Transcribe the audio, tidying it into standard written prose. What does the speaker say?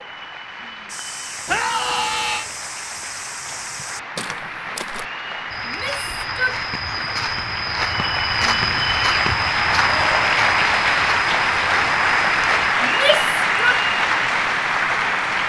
(no speech)